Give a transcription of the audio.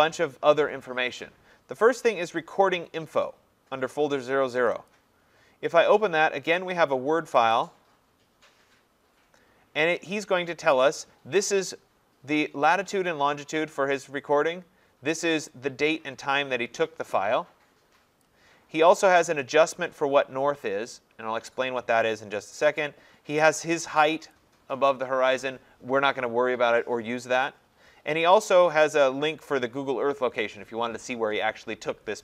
bunch of other information. The first thing is recording info under folder 00. If I open that, again we have a Word file, and he's going to tell us this is the latitude and longitude for his recording. This is the date and time that he took the file. He also has an adjustment for what north is, and I'll explain what that is in just a second. He has his height above the horizon. We're not going to worry about it or use that. And he also has a link for the Google Earth location if you wanted to see where he actually took this